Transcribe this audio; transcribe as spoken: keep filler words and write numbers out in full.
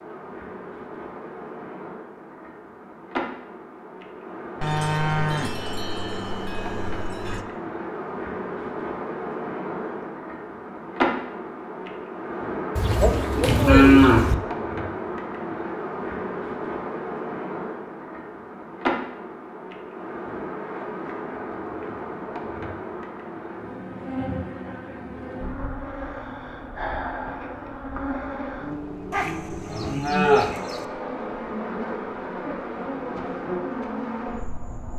Nah.